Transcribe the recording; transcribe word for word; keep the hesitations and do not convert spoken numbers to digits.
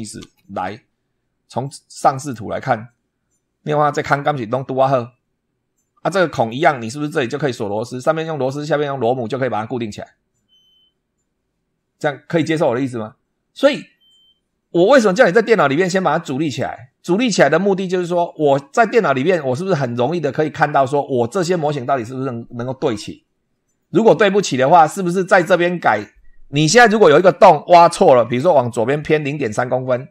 意思来，从上视图来看，你看这康刚是都多好啊，这个孔一样，你是不是这里就可以锁螺丝？上面用螺丝，下面用螺母就可以把它固定起来，这样可以接受我的意思吗？所以我为什么叫你在电脑里面先把它阻力起来？阻力起来的目的就是说，我在电脑里面，我是不是很容易的可以看到说我这些模型到底是不是 能, 能够对齐？如果对不起的话，是不是在这边改？你现在如果有一个洞挖错了，比如说往左边偏 零点三公分，